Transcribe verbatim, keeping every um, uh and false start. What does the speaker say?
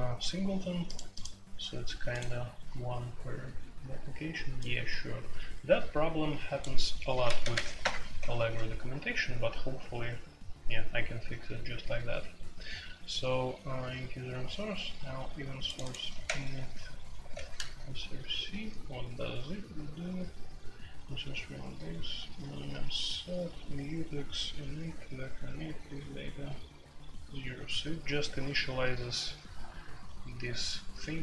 uh, singleton, so it's kind of one per application. Yeah, sure. That problem happens a lot with Allegro documentation, but hopefully, yeah, I can fix it just like that. So uh, in user and source, now even source init src, what does it do? Just run this, set mutex init vector init is data zero. So it just initializes this thing